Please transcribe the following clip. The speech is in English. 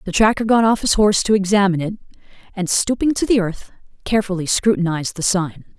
The tracker got off his horse to examine it, and stooping to the earth, carefully scrutinized the sign.